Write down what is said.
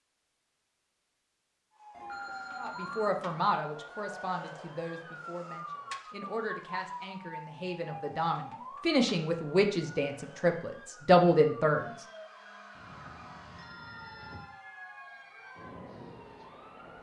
Before a fermata, which corresponded to those before mentioned, in order to cast anchor in the haven of the dominant, finishing with witches' dance of triplets, doubled in thirds.